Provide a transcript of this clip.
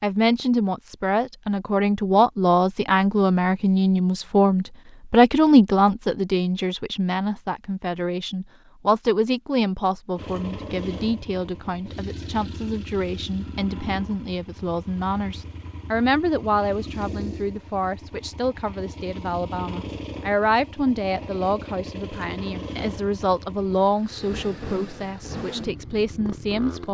I've mentioned in what spirit and according to what laws the Anglo-American Union was formed, but I could only glance at the dangers which menaced that confederation, whilst it was equally impossible for me to give a detailed account of its chances of duration independently of its laws and manners. I remember that while I was travelling through the forests which still cover the state of Alabama, I arrived one day at the log house of a pioneer. It is the result of a long social process which takes place in the same spot